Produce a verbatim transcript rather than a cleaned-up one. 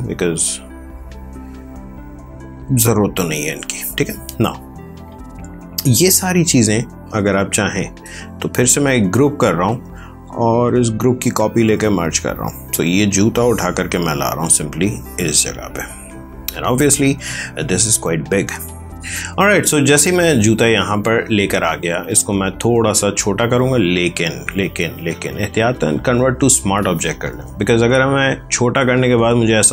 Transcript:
Because ज़रूरत तो नहीं है इनकी, ठीक है ना। ये सारी चीज़ें अगर आप चाहें तो फिर से मैं एक ग्रुप कर रहा हूँ और इस ग्रुप की कॉपी लेकर मर्ज कर रहा हूँ। तो ये जूता उठा करके मैं ला रहा हूँ सिंपली इस जगह पे, and obviously this is quite big. Alright, सो जैसे मैं जूता यहाँ पर लेकर आ गया, इसको मैं थोड़ा सा छोटा करूँगा, लेकिन लेकिन लेकिन एहतियातन कन्वर्ट टू स्मार्ट ऑब्जेक्ट कर लें, बिकॉज अगर मैं छोटा करने के बाद मुझे ऐसा